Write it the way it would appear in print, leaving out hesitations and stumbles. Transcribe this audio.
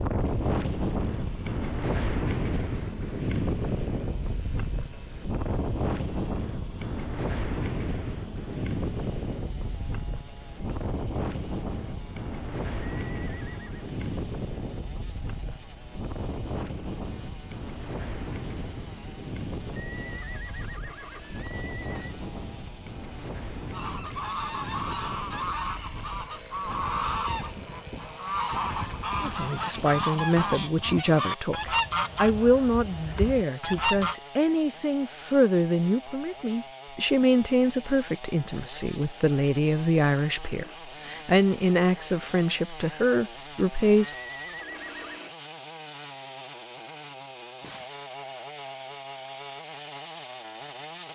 Utterly despising the method which each other took, I will not dare to press anything further than you permit me. She maintains a perfect intimacy with the lady of the Irish peer, and in acts of friendship to her repays